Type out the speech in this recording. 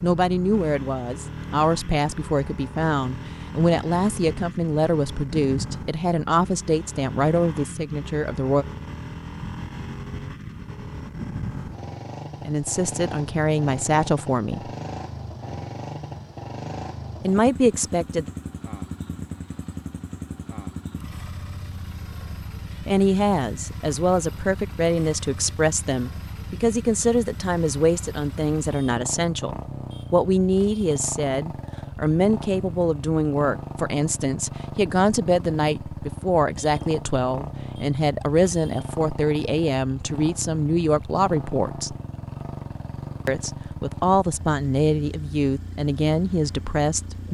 Nobody knew where it was. Hours passed before it could be found, and when at last the accompanying letter was produced, it had an office date stamp right over the signature of the royal and insisted on carrying my satchel for me. It might be expected, and he has, as well as a perfect readiness to express them, because he considers that time is wasted on things that are not essential. What we need, he has said, are men capable of doing work. For instance, he had gone to bed the night before exactly at 12 and had arisen at 4:30 a.m. to read some New York law reports. With all the spontaneity of youth, and again he is depressed,